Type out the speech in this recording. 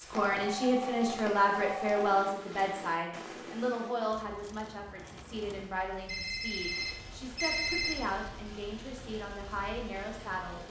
Corn, and she had finished her elaborate farewells at the bedside, and little Hoyle had with much effort succeeded in bridling her steed. She stepped quickly out and gained her seat on the high, narrow saddle